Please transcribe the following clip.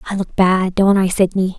I look bad, don't I, Sydney?